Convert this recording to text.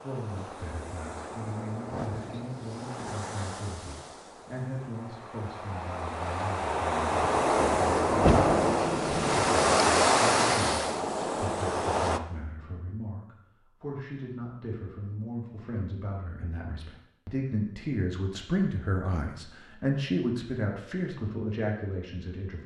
full of paradise, living in the world of tranquility, and had lost fortune for remark, for she did not differ from the mournful friends about her in that respect. Indignant tears would spring to her eyes, and she would spit out fierce little ejaculations at intervals.